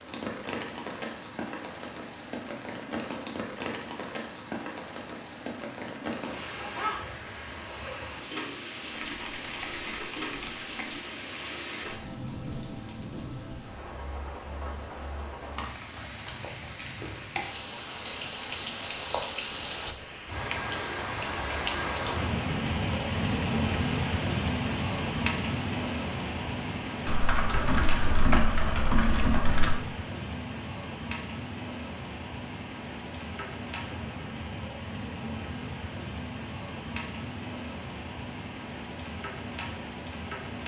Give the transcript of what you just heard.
(no speech)